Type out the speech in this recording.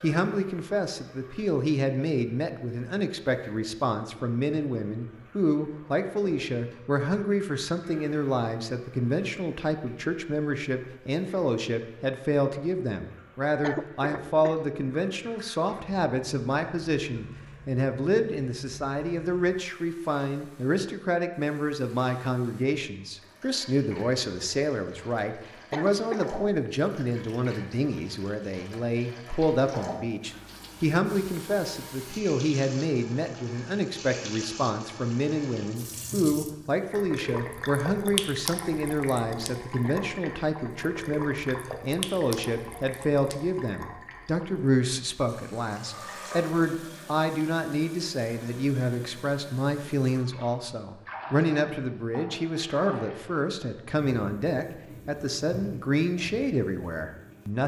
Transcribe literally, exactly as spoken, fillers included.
He humbly confessed that the appeal he had made met with an unexpected response from men and women who, like Felicia, were hungry for something in their lives that the conventional type of church membership and fellowship had failed to give them. Rather, I have followed the conventional soft habits of my position and have lived in the society of the rich, refined, aristocratic members of my congregations. Chris knew the voice of the sailor was right and was on the point of jumping into one of the dinghies where they lay pulled up on the beach. He humbly confessed that the appeal he had made met with an unexpected response from men and women who, like Felicia, were hungry for something in their lives that the conventional type of church membership and fellowship had failed to give them. Doctor Bruce spoke at last. "Edward, I do not need to say that you have expressed my feelings also." Running up to the bridge, he was startled at first at coming on deck at the sudden green shade everywhere. Nothing